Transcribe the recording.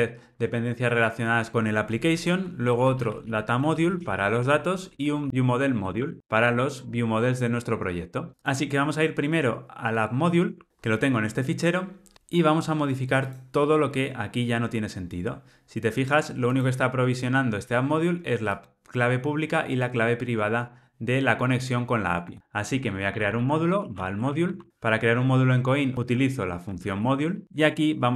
dependencias relacionadas con el application, luego otro data module para los datos y un viewModel module para los viewModels de nuestro proyecto. Así que vamos a ir primero al app module, que lo tengo en este fichero, y vamos a modificar todo lo que aquí ya no tiene sentido. Si te fijas, lo único que está provisionando este app module es la clave pública y la clave privada de la conexión con la API. Así que me voy a crear un módulo, val module. Para crear un módulo en Coin utilizo la función module y aquí vamos